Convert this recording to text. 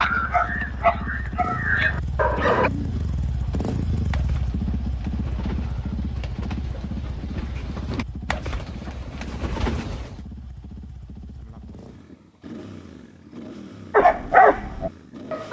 (no speech)